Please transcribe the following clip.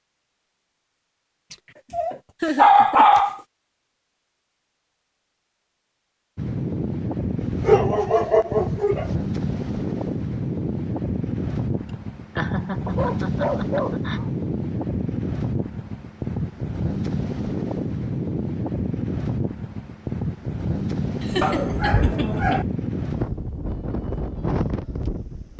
(no speech)